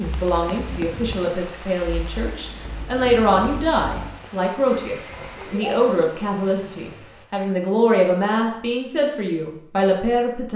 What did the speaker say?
belonging to the official Episcopalian Church, and later on you die, like Grotius, in the odour of Catholicity, having the glory of a mass being said for you by Le Père Potain.